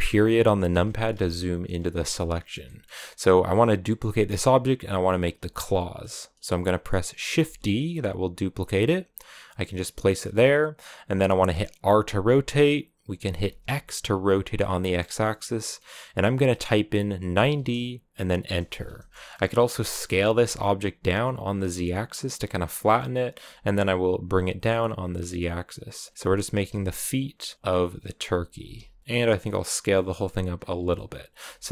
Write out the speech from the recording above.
period on the numpad to zoom into the selection. So I want to duplicate this object and I want to make the clause. So I'm going to press Shift D, that will duplicate it. I can just place it there, and then I want to hit R to rotate. We can hit X to rotate it on the X-axis, and I'm going to type in 90 and then enter. I could also scale this object down on the Z-axis to kind of flatten it, and then I will bring it down on the Z-axis. So we're just making the feet of the turkey. And I think I'll scale the whole thing up a little bit. So